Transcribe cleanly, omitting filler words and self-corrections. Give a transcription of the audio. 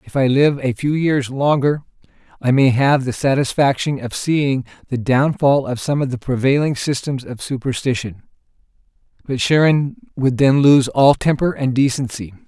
If I live a few years longer, I may have the satisfaction of seeing the downfall of some of the prevailing systems of superstition. But Sharon would then lose all temper and decency.